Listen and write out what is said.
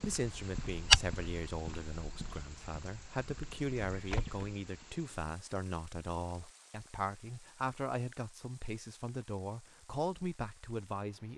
This instrument, being several years older than Oak's grandfather, had the peculiarity of going either too fast or not at all. At parting, after I had got some paces from the door, called me back to advise me